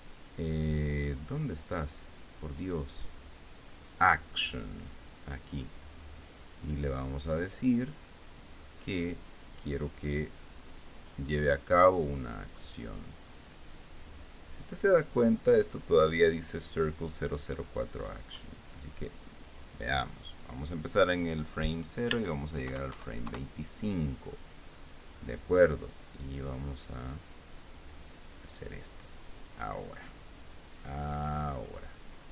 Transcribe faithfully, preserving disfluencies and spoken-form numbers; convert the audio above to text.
Eh, ¿Dónde estás? Por Dios. Action. Aquí. Y le vamos a decir que quiero que lleve a cabo una acción. Si usted se da cuenta, esto todavía dice Circle cero cero cuatro Action. Así que veamos. Vamos a empezar en el frame cero y vamos a llegar al frame veinticinco. De acuerdo. Y vamos a hacer esto. Ahora. Ahora.